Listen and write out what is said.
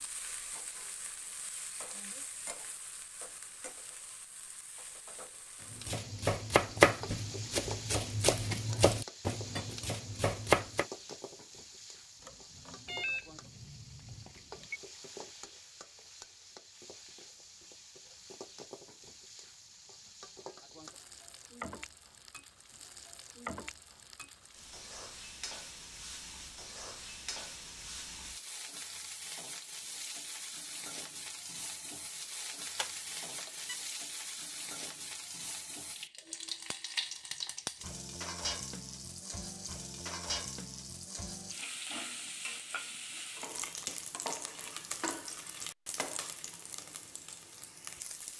(no speech)